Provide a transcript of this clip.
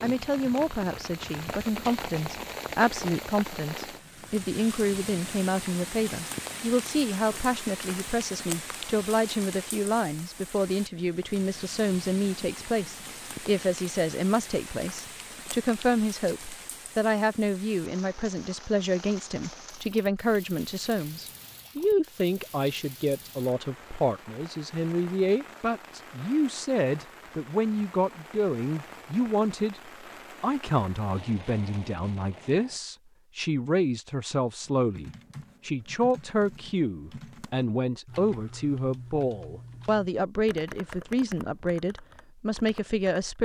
"I may tell you more, perhaps," said she, "but in confidence, absolute confidence, if the inquiry within came out in your favour. You will see how passionately he presses me to oblige him with a few lines before the interview between Mr. Solmes and me takes place, if, as he says, it must take place, to confirm his hope that I have no view in my present displeasure against him to give encouragement to Solmes." "You think I should get a lot of partners as Henry VIII? But you said that when you got going, you wanted—" "I can't argue bending down like this." She raised herself slowly. She chalked her cue and went over to her ball. While the upbraided, if with reason upbraided, must make a figure as